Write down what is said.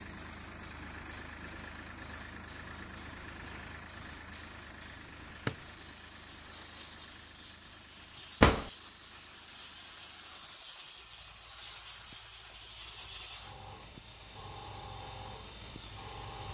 (no speech)